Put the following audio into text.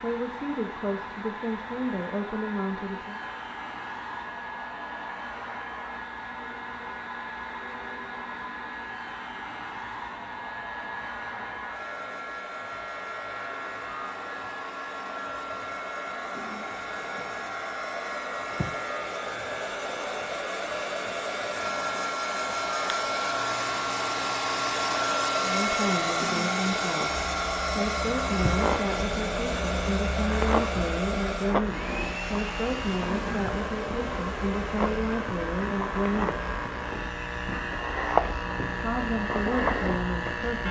They were seated close to the French window opening onto the terrace. Kate Rosemary sat with her teacher in the Sunny Library at Greenwich. Kate Rosemary sat with her teacher in the Sunny Library at Greenwich. Problem to work through in its purpose.